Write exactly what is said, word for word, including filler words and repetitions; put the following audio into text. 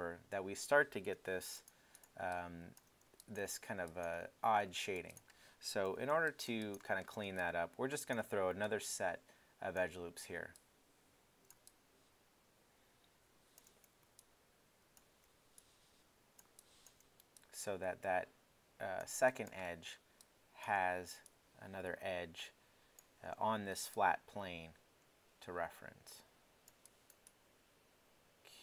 that we start to get this um, this kind of uh, odd shading. So in order to kind of clean that up, we're just going to throw another set of edge loops here. So that that uh, second edge has another edge uh, on this flat plane to reference.